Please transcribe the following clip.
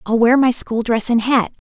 I'll wear my school dress and hat.